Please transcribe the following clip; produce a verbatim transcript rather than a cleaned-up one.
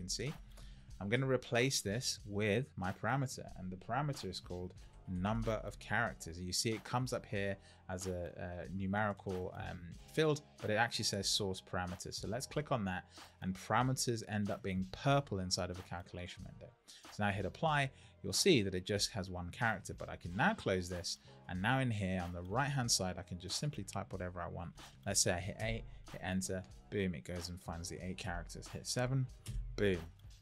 can see. I'm going to replace this with my parameter, and the parameter is called number of characters. You see it comes up here as a, a numerical um, field, but it actually says source parameters. So let's click on that, and parameters end up being purple inside of a calculation window. So now I hit apply, you'll see that it just has one character, but I can now close this, and now in here on the right hand side I can just simply type whatever I want. Let's say I hit eight, hit enter, boom, it goes and finds the eight characters. Hit seven, boom,